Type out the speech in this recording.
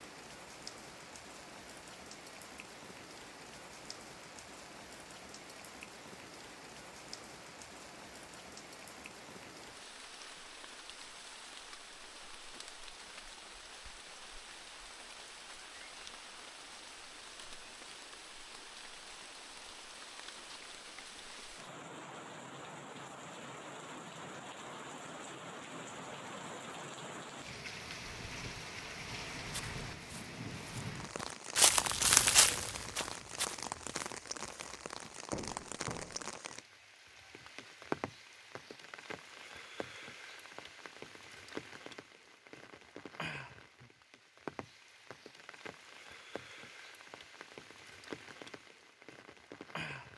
(no speech)